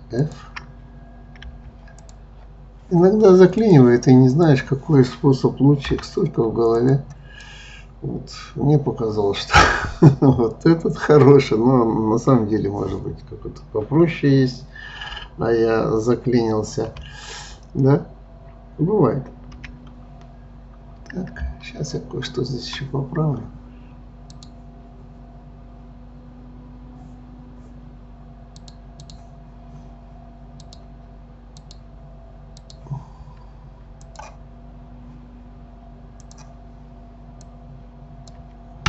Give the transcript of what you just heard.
F. Иногда заклинивает и не знаешь, какой способ лучше, столько в голове. Вот. Мне показалось, что вот этот хороший, но на самом деле может быть какой-то попроще есть, а я заклинился. Да? Бывает. Так, сейчас я кое-что здесь еще поправлю.